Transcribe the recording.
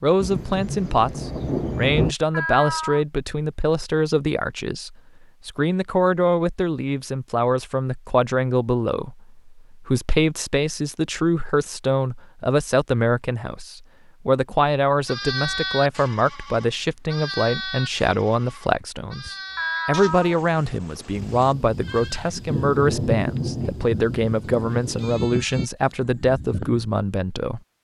Rows of plants in pots, ranged on the balustrade between the pilasters of the arches, screen the corridor with their leaves and flowers from the quadrangle below, whose paved space is the true hearthstone of a South American house, where the quiet hours of domestic life are marked by the shifting of light and shadow on the flagstones. Everybody around him was being robbed by the grotesque and murderous bands that played their game of governments and revolutions after the death of Guzman Bento.